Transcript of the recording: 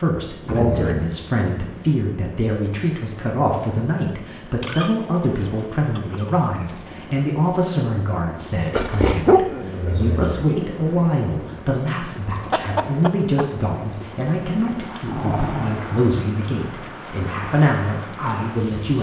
First, Walter and his friend feared that their retreat was cut off for the night, but several other people presently arrived, and the officer on guard said, "You must wait a while. The last batch have only just gone, and I cannot keep on closing the gate. In half an hour, I will let you out."